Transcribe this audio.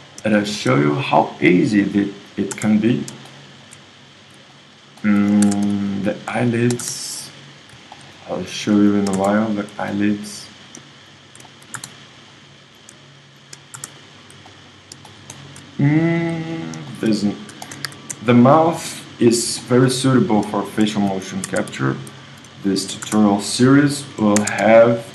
and I'll show you how easy it can be. The eyelids, I'll show you in a while. The eyelids, the mouth is very suitable for facial motion capture. This tutorial series will have